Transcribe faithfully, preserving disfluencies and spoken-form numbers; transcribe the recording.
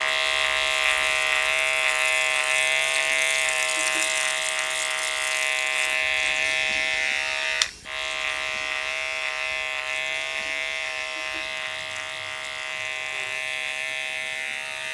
(no speech)